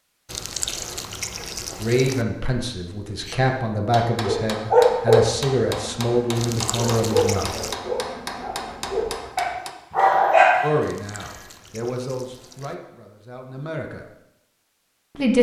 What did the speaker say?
Grave and pensive, with his cap on the back of his head and a cigarette smoldering in the corner of his mouth. Sorry now, there was those Wright brothers out in America. They did